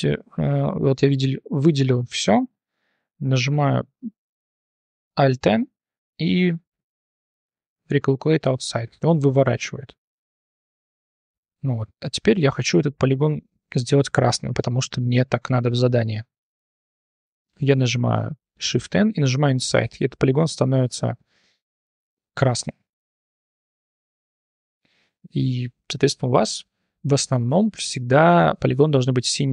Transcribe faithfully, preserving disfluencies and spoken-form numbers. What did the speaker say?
вот я выделил, выделил все, нажимаю Alt N и Recalculate Outside. И он выворачивает. Ну вот. А теперь я хочу этот полигон сделать красным, потому что мне так надо в задании. Я нажимаю Shift N и нажимаю Inside, и этот полигон становится красным. И, соответственно, у вас в основном всегда полигон должны быть синие.